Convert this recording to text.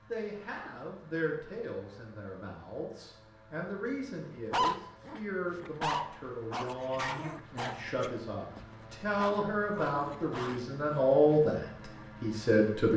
They have their tails in their mouths, and the reason is, here the mock turtle yawned and shut his eyes. Tell her about the reason and all that, he said to the